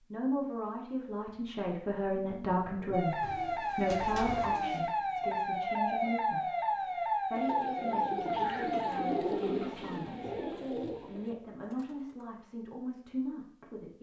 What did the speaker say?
No more variety of light and shade for her in that darkened room. No power of action, scarcely change of movement. Vague explanations drifted around in silence. And yet that monotonous life seemed almost too much. With it